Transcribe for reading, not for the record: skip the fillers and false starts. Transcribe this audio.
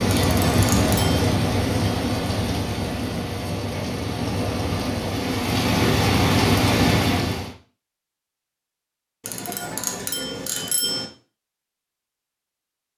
(no speech)